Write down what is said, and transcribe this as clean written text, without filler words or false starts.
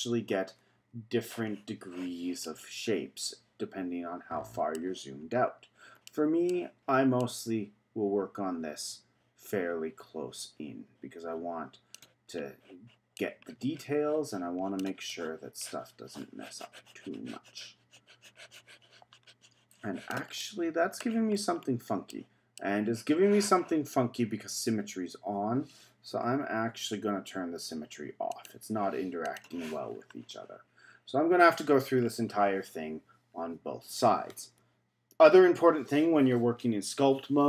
actually get different degrees of shapes depending on how far you're zoomed out. For me, I mostly will work on this fairly close in because I want to get the details and I want to make sure that stuff doesn't mess up too much. And actually, that's giving me something funky. And it's giving me something funky because symmetry's on, so I'm actually going to turn the symmetry off. It's not interacting well with each other. So I'm going to have to go through this entire thing on both sides. Other important thing when you're working in sculpt mode